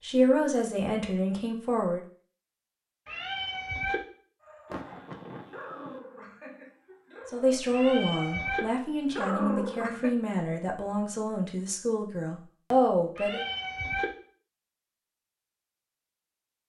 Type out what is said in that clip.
She arose as they entered and came forward. So they strolled along, laughing and chatting in the carefree manner that belongs alone to the schoolgirl. Oh, but